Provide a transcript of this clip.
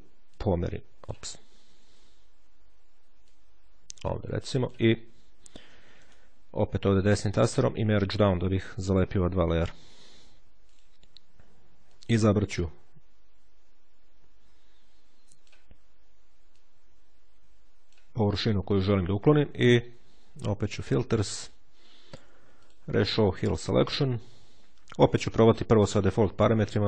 pomeri, ovdje recimo, i opet ovdje desnim tasterom i merge down da bih zalepio dva lejera. Izabrat ću površinu koju želim da uklonim i opet ću filters, reshow hill selection, opet ću probati prvo sa default parametrima